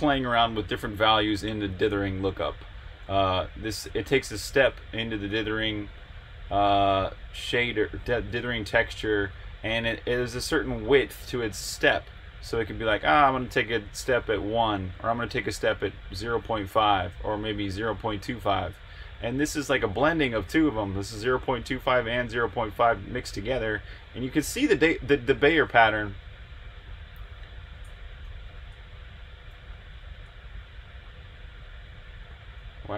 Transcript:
playing around with different values in the dithering lookup. It takes a step into the dithering shader, dithering texture, and it is a certain width to its step. So it could be like, I'm going to take a step at 1, or I'm going to take a step at 0.5, or maybe 0.25. And this is like a blending of two of them. This is 0.25 and 0.5 mixed together, and you can see the Bayer pattern.